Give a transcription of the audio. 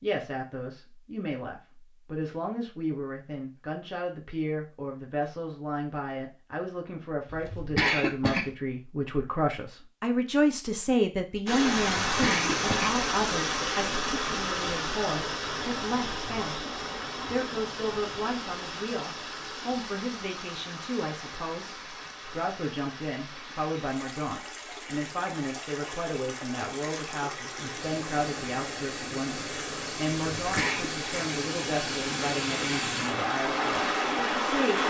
"Yes, Athos, you may laugh; but as long as we were within gunshot of the pier or of the vessels lying by it, I was looking for a frightful discharge of musketry which would crush us." I rejoice to say that the young man whom, of all others, I particularly abhor, has left Paris. There goes Silver Blanche on his wheel. Home for his vacation, too, I suppose. Groslow jumped in, followed by Mordaunt, and in 5 minutes they were quite away from that world of houses which then crowded the outskirts of London, and Mordaunt had returned a little vessel riding at Antony, near the Isle of Wight.